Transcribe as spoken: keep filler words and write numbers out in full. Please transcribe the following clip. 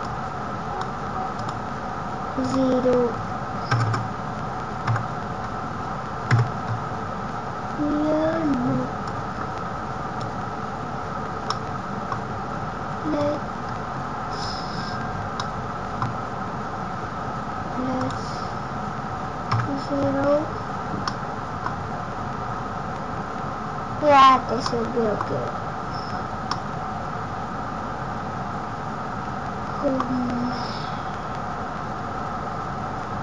zero. Here no. Let's let's zero. Yeah, this will be okay. Um,